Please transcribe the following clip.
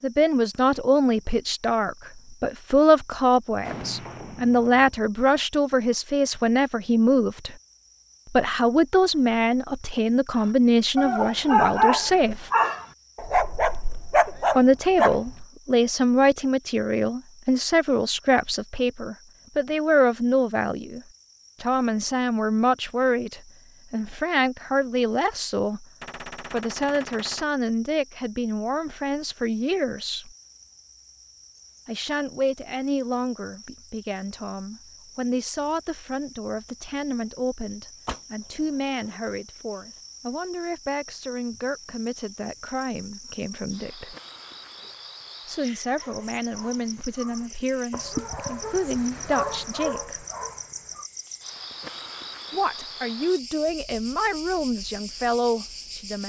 The bin was not only pitch dark, but full of cobwebs, and the latter brushed over his face whenever he moved. But how would those men obtain the combination of Russian welder's safe? On the table lay some writing material and several scraps of paper, but they were of no value. Tom and Sam were much worried, and Frank hardly less so, for the senator's son and Dick had been warm friends for years. "I shan't wait any longer," began Tom, when they saw the front door of the tenement opened, and 2 men hurried forth. "I wonder if Baxter and Gurk committed that crime," came from Dick. Soon several men and women put in an appearance, including Dutch Jake. "What are you doing in my rooms, young fellow?" she demanded.